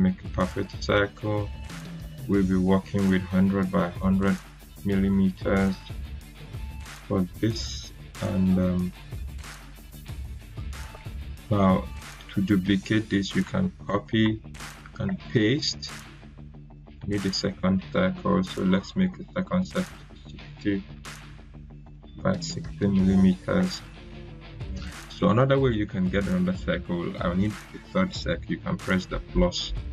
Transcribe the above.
make a perfect circle. We'll be working with 100 by 100 millimeters for this, and now to duplicate this you can copy and paste. Need a second circle, so let's make a second circle 60 by 60 millimeters. So another way you can get another circle, I'll need a third circle. You can press the plus